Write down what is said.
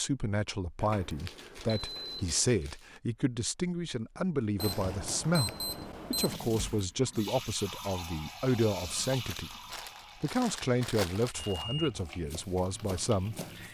supernatural piety that, he said, he could distinguish an unbeliever by the smell, which of course was just the opposite of the odor of sanctity. The Count's claim to have lived for hundreds of years was, by some,